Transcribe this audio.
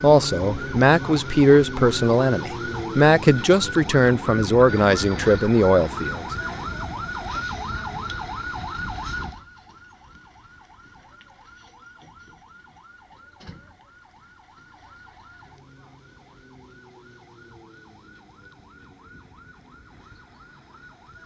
Also, Mac was Peter's personal enemy. Mac had just returned from his organizing trip in the oil fields.